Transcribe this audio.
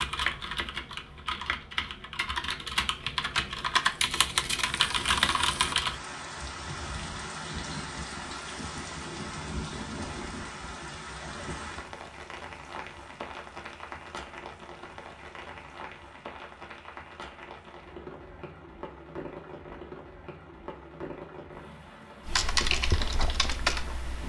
(no speech)